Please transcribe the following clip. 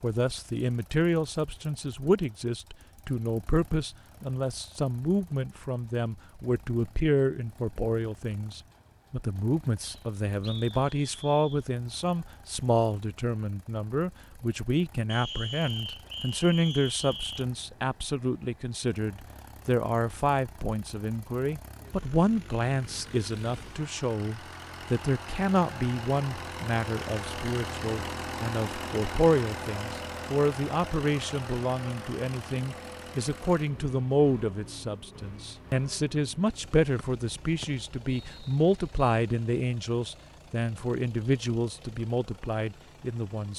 for thus the immaterial substances would exist to no purpose unless some movement from them were to appear in corporeal things. But the movements of the heavenly bodies fall within some small determined number, which we can apprehend. Concerning their substance absolutely considered, there are 5 points of inquiry, but one glance is enough to show that there cannot be one matter of spiritual and of corporeal things, for the operation belonging to anything is according to the mode of its substance. Hence it is much better for the species to be multiplied in the angels than for individuals to be multiplied in the one